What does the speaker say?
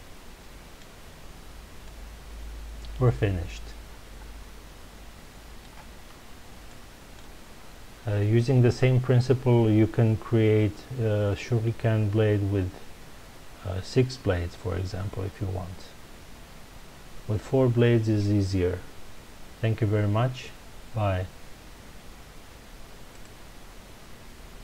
We're finished. Using the same principle, you can create a shuriken blade with 6 blades, for example, if you want. With 4 blades is easier. Thank you very much. Bye.